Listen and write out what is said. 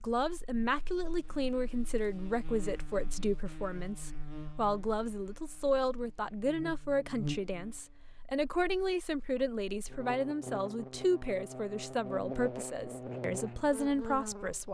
Gloves immaculately clean were considered requisite for its due performance, while gloves a little soiled were thought good enough for a country dance, and accordingly some prudent ladies provided themselves with 2 pairs for their several purposes. Here's a pleasant and prosperous one.